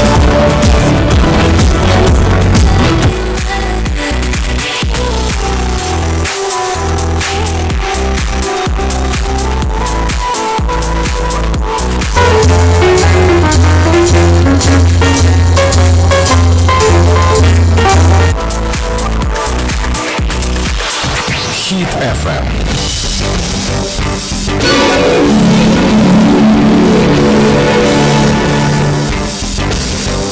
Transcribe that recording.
Hit FM.